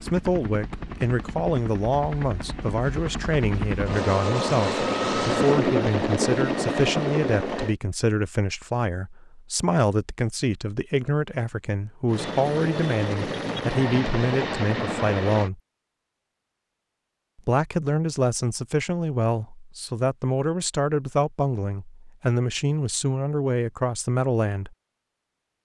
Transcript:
Smith Oldwick, in recalling the long months of arduous training he had undergone himself before he had been considered sufficiently adept to be considered a finished flyer, smiled at the conceit of the ignorant African who was already demanding that he be permitted to make a flight alone. Black had learned his lesson sufficiently well so that the motor was started without bungling, and the machine was soon under way across the meadowland.